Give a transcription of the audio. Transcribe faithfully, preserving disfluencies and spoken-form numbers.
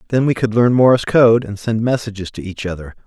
Then we could learn Morse code and send messages to each other